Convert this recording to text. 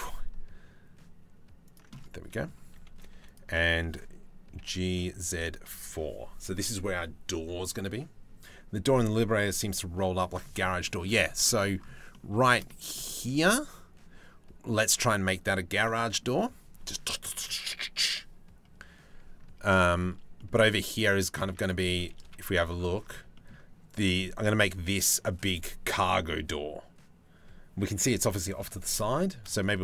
There we go. And GZ4. So this is where our door is going to be. The door in the Liberator seems to roll up like a garage door. Yeah, so right here, let's try and make that a garage door. Just but over here is kind of going to be, if we have a look, I'm going to make this a big cargo door. We can see it's obviously off to the side, so maybe